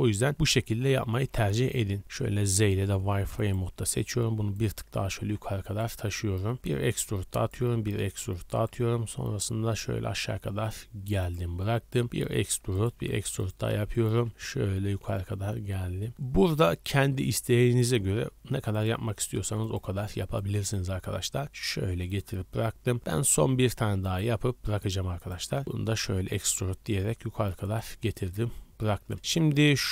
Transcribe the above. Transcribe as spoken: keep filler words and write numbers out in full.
O yüzden bu şekilde yapmayı tercih edin. Şöyle Z ile de wireframe modda seçiyorum. Bunu bir tık daha şöyle yukarı kadar taşıyorum. Bir extrude dağıtıyorum. Bir extrude dağıtıyorum. Sonrasında şöyle aşağı kadar geldim, bıraktım. Bir extrude, bir extrude daha yapıyorum. Şöyle yukarı kadar geldim. Burada kendi isteğinize göre ne kadar yapmak istiyorsanız o kadar yapabilirsiniz arkadaşlar. Şöyle getirip bıraktım. Ben son bir tane daha yapıp bırakacağım arkadaşlar. Bunu da şöyle extrude diyerek yukarı kadar getirdim, bıraktım. Şimdi